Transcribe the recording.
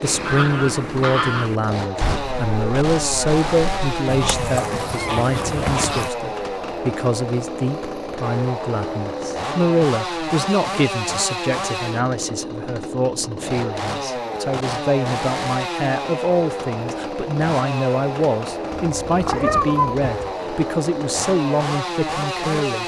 The spring was abroad in the land, and Marilla's sober middle-aged step was lighter and swifter because of his deep primal gladness. Marilla was not given to subjective analysis of her thoughts and feelings. But I was vain about my hair of all things, but now I know I was, in spite of its being red, because it was so long and thick and curly.